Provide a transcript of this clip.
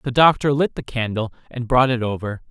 The doctor lit the candle and brought it over,